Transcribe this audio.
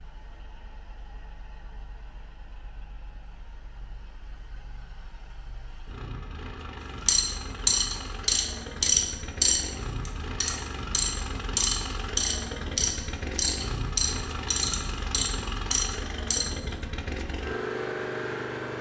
(no speech)